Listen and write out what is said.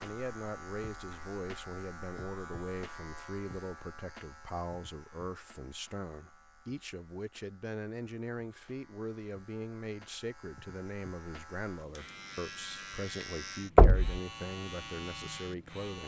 and he had not raised his voice when he had been ordered away from 3 little protective piles of earth and stone, each of which had been an engineering feat worthy of being made sacred to the name of his grandmother. Presently few carried anything but their necessary clothing.